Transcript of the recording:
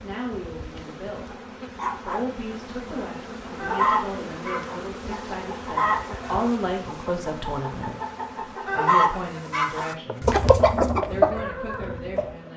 Now we will begin to build. The old bees took the wax and began to build a number of little six-sided sets, all alike and close up to one another. Ahura pointed in their direction. They were going to cook over there behind